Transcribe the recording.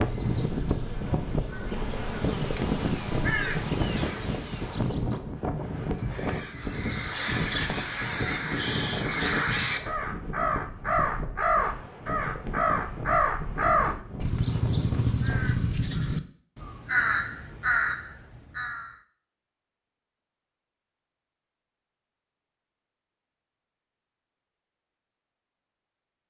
(no speech)